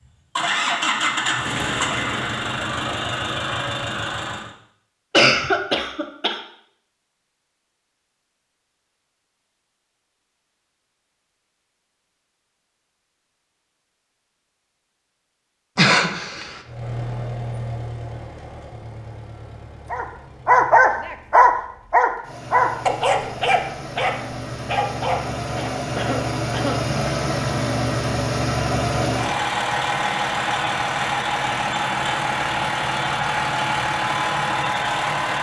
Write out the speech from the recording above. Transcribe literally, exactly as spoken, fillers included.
(no speech)